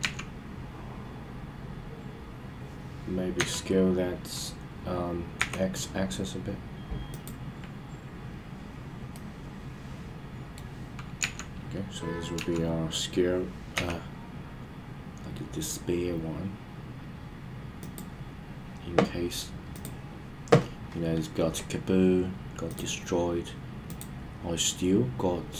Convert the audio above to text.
Maybe scale that x-axis a bit. Okay, so this will be our scale, like the spare one, in case it's got kaboom, got destroyed, or still got